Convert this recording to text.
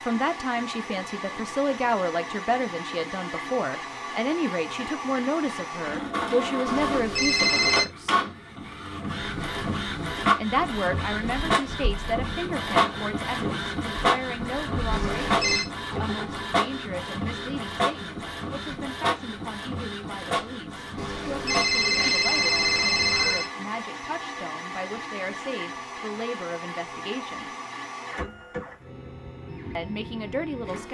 From that time she fancied that Priscilla Gower liked her better than she had done before. At any rate, she took more notice of her, though she was never effusive of hers. In that work, I remember he states that a fingerprint for its evidence, requiring no corroboration, a most dangerous and misleading statement, which has been fastened upon eagerly by the police, who have naturally been delighted in obtaining a sort of magic touchstone by which they are saved the labor of investigation. And making a dirty little sketch